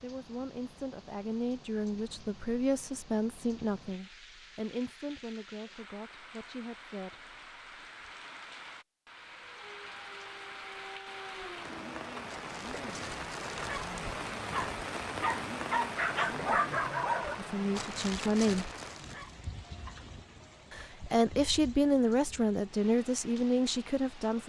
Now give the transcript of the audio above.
There was one instant of agony during which the previous suspense seemed nothing. An instant when the girl forgot what she had said. I need to change my name. And if she had been in the restaurant at dinner this evening, she could have done